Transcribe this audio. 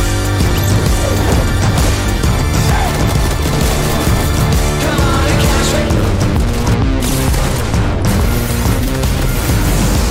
(no speech)